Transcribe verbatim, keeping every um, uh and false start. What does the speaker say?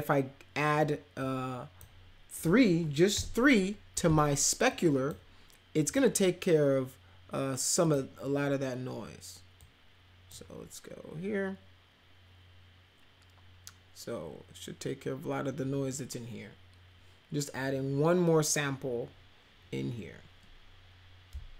if I add uh, three, just three to my specular, it's going to take care of uh, some of a lot of that noise. So let's go here. So it should take care of a lot of the noise that's in here. Just adding one more sample in here.